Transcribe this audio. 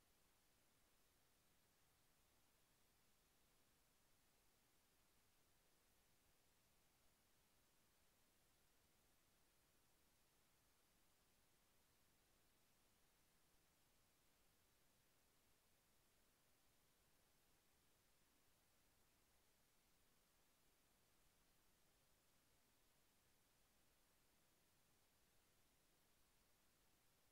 (no speech)